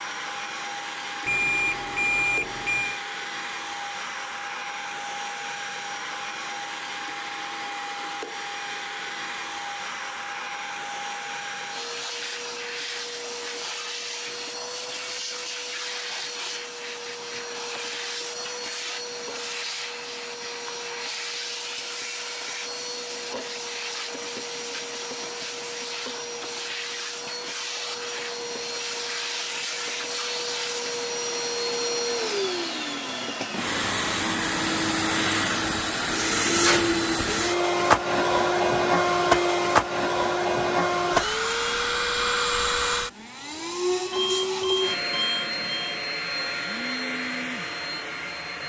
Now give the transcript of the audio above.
(no speech)